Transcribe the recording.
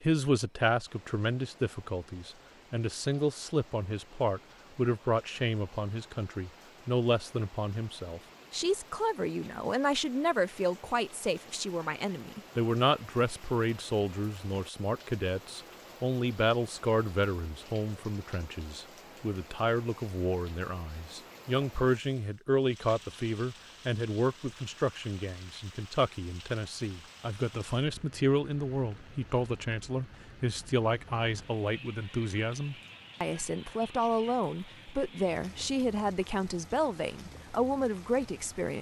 His was a task of tremendous difficulties, and a single slip on his part would have brought shame upon his country, no less than upon himself. She's clever, you know, and I should never feel quite safe if she were my enemy. They were not dress parade soldiers nor smart cadets, only battle-scarred veterans home from the trenches, with a tired look of war in their eyes. Young Pershing had early caught the fever and had worked with construction gangs in Kentucky and Tennessee. "I've got the finest material in the world," he told the Chancellor, his steel-like eyes alight with enthusiasm. Hyacinth left all alone, but there, she had had the Countess Belvane, a woman of great experience.